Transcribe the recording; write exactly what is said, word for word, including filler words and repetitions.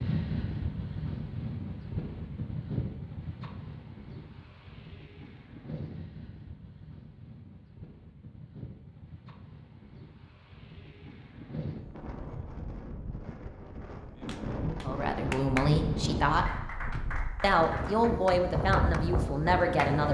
Or rather gloomily, she thought. Now, the old boy with the Fountain of Youth will never get another